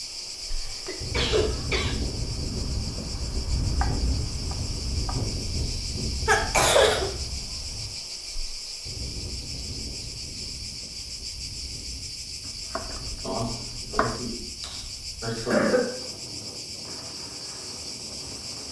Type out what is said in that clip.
First